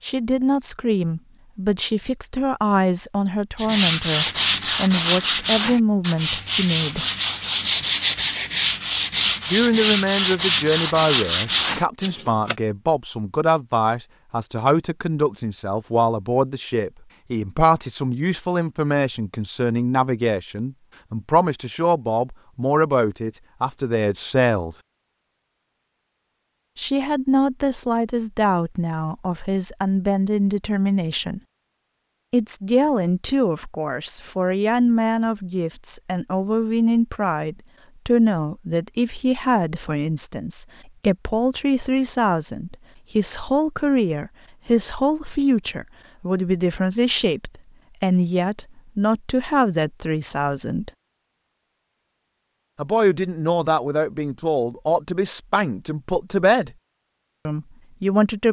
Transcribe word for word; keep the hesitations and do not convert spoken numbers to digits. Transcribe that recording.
She did not scream, but she fixed her eyes on her tormentor and watched every movement he made. During the remainder of the journey by rail, Captain Spark gave Bob some good advice as to how to conduct himself while aboard the ship. He imparted some useful information concerning navigation and promised to show Bob more about it after they had sailed. She had not the slightest doubt now of his unbending determination. It's galling, too, of course, for a young man of gifts and overweening pride to know that if he had, for instance, a paltry three thousand, his whole career, his whole future would be differently shaped, and yet not to have that three thousand. A boy who didn't know that without being told ought to be spanked and put to bed. You wanted to